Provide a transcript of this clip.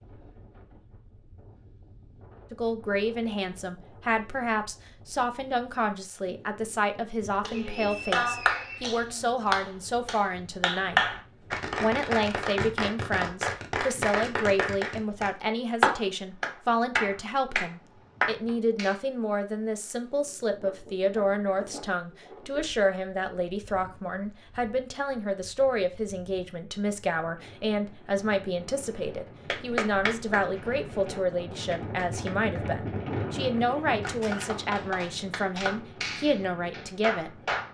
Grave and handsome, had perhaps softened unconsciously at the sight of his often pale face. He worked so hard and so far into the night. When at length they became friends, Priscilla gravely and without any hesitation volunteered to help him. It needed nothing more than this simple slip of Theodora North's tongue to assure him that Lady Throckmorton had been telling her the story of his engagement to Miss Gower, and, as might be anticipated, he was not as devoutly grateful to her ladyship as he might have been. She had no right to win such admiration from him. He had no right to give it.